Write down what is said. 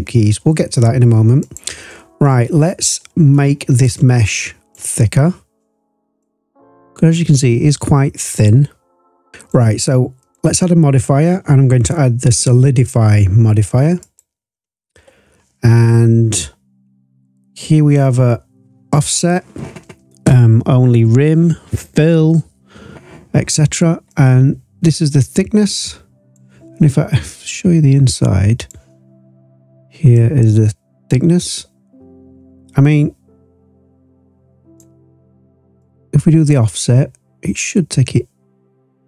keys. We'll get to that in a moment. Right, let's make this mesh thicker. As you can see, it is quite thin. Right, so let's add a modifier, and I'm going to add the solidify modifier. And here we have a offset, only rim, fill, etc. And this is the thickness. And if I show you the inside, here is the thickness. I mean, if we do the offset, it should take it